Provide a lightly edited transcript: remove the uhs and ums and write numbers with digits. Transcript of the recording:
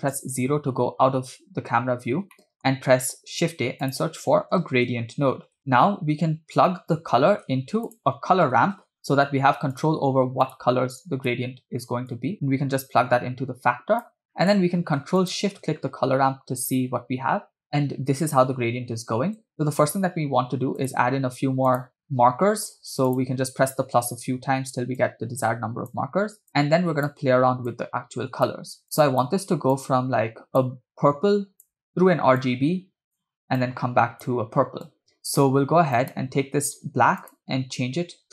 press 0 to go out of the camera view, and press Shift-A and search for a gradient node. Now we can plug the color into a color ramp so that we have control over what colors the gradient is going to be. And we can just plug that into the factor, and then we can Control Shift click the color ramp to see what we have. And this is how the gradient is going. So the first thing that we want to do is add in a few more markers. So we can just press the plus a few times till we get the desired number of markers. And then we're going to play around with the actual colors. So I want this to go from like a purple through an RGB and then come back to a purple. So we'll go ahead and take this black and change it